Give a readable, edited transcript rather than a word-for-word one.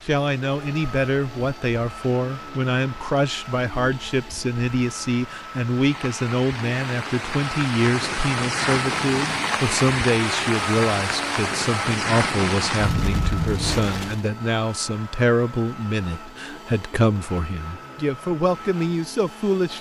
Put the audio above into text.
Shall I know any better what they are for, when I am crushed by hardships and idiocy, and weak as an old man after 20 years' penal servitude? For some days she had realized that something awful was happening to her son, and that now some terrible minute had come for him. "For welcoming you so foolishly